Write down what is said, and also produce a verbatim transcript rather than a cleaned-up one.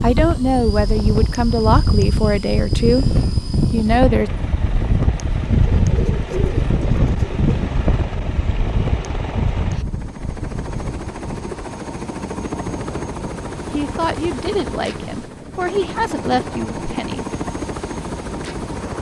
I don't know whether you would come to Lockleaf for a day or two. You know there's... You thought you didn't like him, for he hasn't left you a penny.